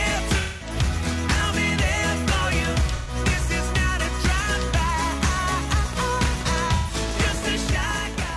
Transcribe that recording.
(no speech)